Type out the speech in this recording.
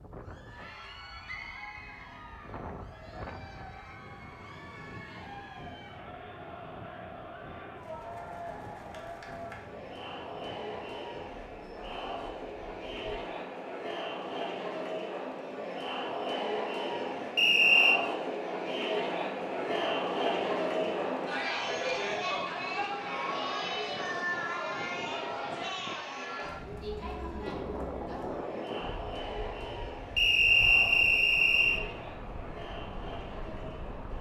(no speech)